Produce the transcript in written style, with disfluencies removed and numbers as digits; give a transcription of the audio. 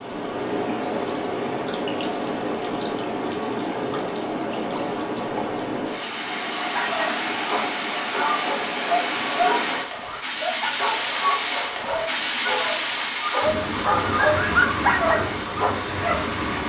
(no speech)